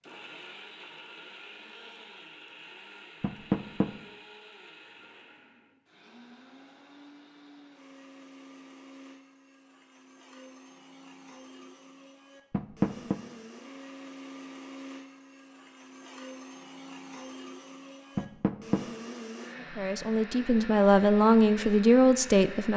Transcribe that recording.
Paris only deepens my love and longing for the dear old state of